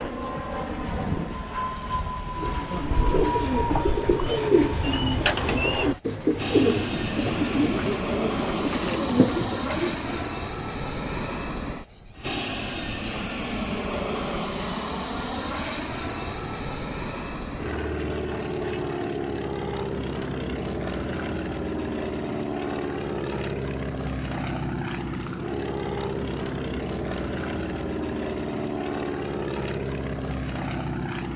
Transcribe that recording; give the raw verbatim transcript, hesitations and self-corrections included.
(no speech)